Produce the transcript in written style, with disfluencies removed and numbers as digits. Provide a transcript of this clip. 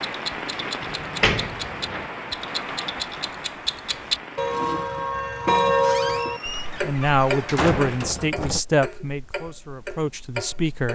And now, with deliberate and stately step, made closer approach to the speaker,